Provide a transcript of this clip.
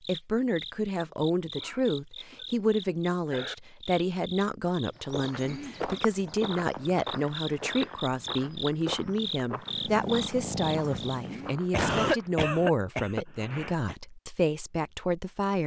If Bernard could have owned the truth, he would have acknowledged that he had not gone up to London because he did not yet know how to treat Crosby when he should meet him. That was his style of life, and he expected no more from it than he got. Face back toward the fire.